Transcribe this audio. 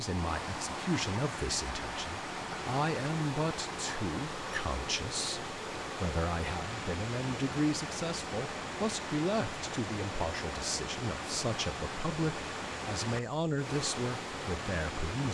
In my execution of this intention, I am but too conscious. Whether I have been in any degree successful must be left to the impartial decision of such of the public as may honor this work with their perusal.